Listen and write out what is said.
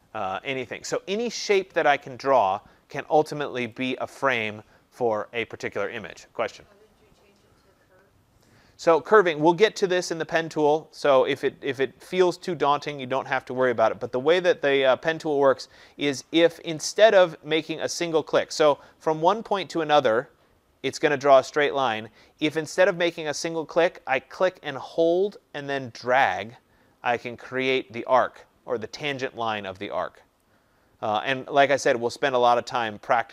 anything. So any shape that I can draw can ultimately be a frame for a particular image. Question? How did you change it to curve? So curving, we'll get to this in the pen tool. So if it feels too daunting, you don't have to worry about it. But the way that the pen tool works is if instead of making a single click, so from one point to another, it's going to draw a straight line. If instead of making a single click, I click and hold and then drag, I can create the arc or the tangent line of the arc. And like I said, we'll spend a lot of time practicing